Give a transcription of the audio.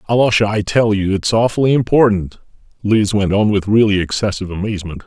Alasha, I tell you, it's awfully important. Liz went on with really excessive amazement.